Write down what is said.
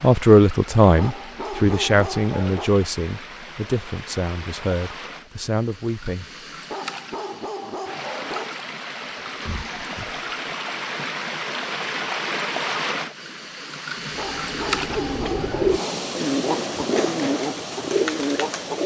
After a little time, through the shouting and rejoicing, a different sound was heard, the sound of weeping.